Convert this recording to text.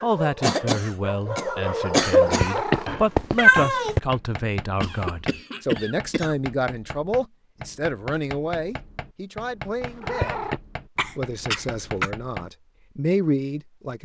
"All that is very well," answered Candide, "but let us cultivate our garden." So the next time he got in trouble, instead of running away, he tried playing dead. Whether successful or not may read like